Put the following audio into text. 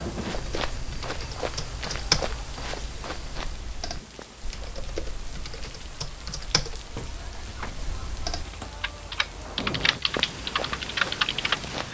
(no speech)